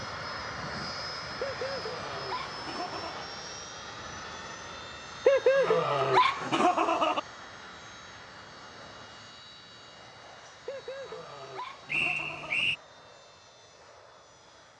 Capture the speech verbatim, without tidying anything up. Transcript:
(no speech)